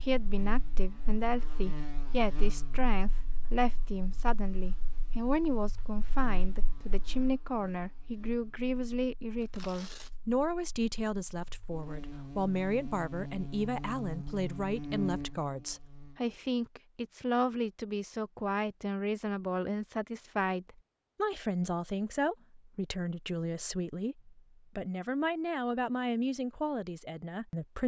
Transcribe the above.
He had been active and healthy, yet his strength left him suddenly, and when he was confined to the chimney corner he grew grievously irritable. Nora was detailed as left forward, while Marion Barber and Eva Allen played right and left guards. I think it's lovely to be so quiet and reasonable and satisfied. My friends all think so, returned Julia sweetly. But never mind now about my amusing qualities, Edna. The